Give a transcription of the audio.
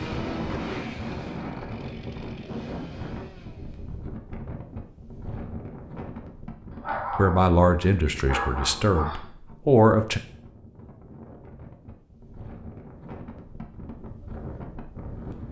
whereby large industries were disturbed, or of